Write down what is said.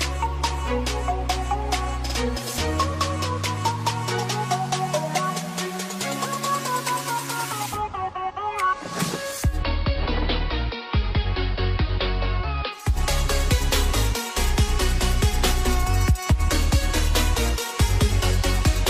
(no speech)